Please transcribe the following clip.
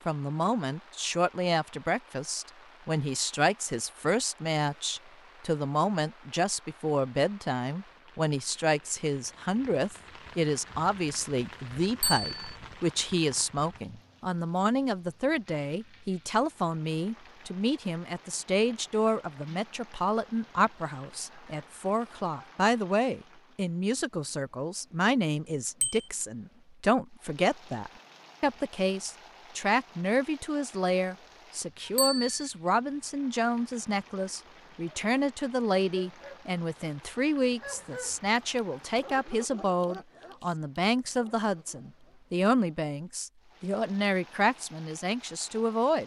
from the moment shortly after breakfast when he strikes his first match to the moment just before bedtime when he strikes his 100th, it is obviously the pipe which he is smoking. On the morning of the third day, he telephoned me to meet him at the stage door of the Metropolitan Opera House at 4 o'clock. By the way, in musical circles, my name is Dixon. Don't forget that. Pick up the case, track Nervy to his lair, secure Mrs. Robinson Jones's necklace, return it to the lady, and within 3 weeks the snatcher will take up his abode on the banks of the Hudson, the only banks the ordinary cracksman is anxious to avoid.